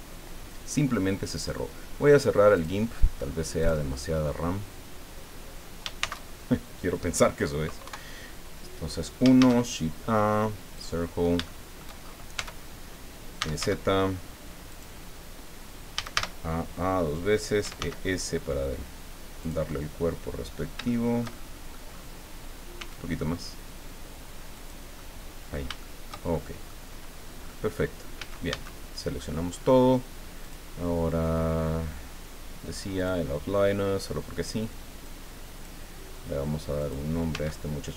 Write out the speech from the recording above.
Simplemente se cerró. Voy a cerrar el GIMP, tal vez sea demasiada RAM. Quiero pensar que eso es. Entonces 1, Shift A, Circle, Z, A dos veces, ES para darle el cuerpo respectivo. Un poquito más. Ahí. Ok. Perfecto. Bien. Seleccionamos todo. Ahora decía el outliner, solo porque sí. Le vamos a dar un nombre a este muchacho.